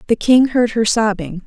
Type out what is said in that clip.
The king heard her sobbing,